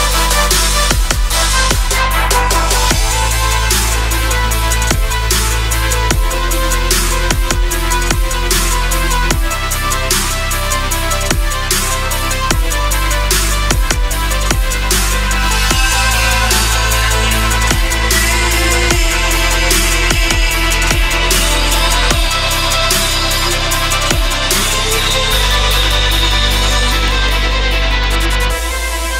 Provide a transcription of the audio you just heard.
(no speech)